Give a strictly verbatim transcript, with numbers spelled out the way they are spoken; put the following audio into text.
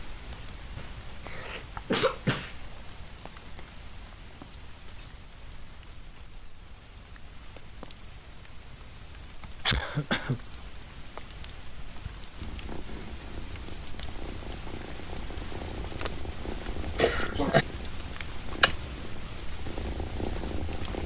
(no speech)